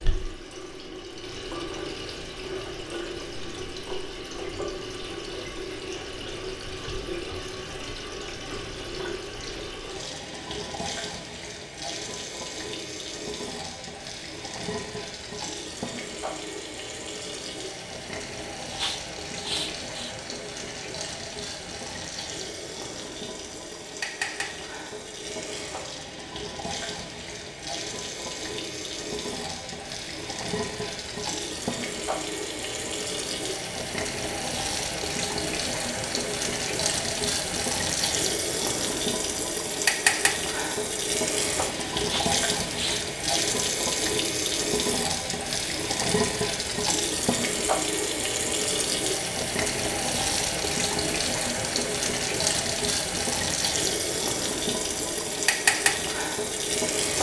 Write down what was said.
(no speech)